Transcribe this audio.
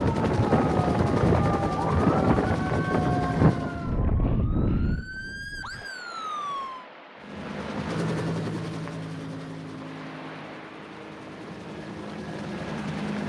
(no speech)